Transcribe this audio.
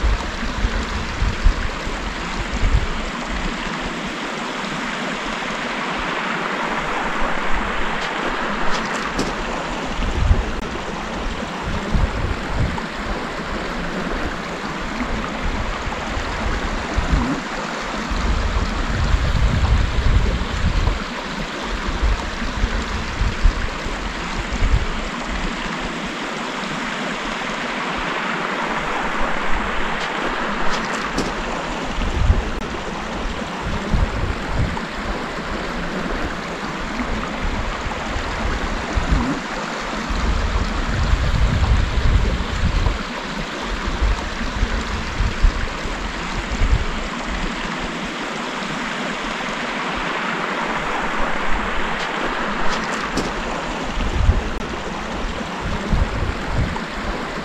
(no speech)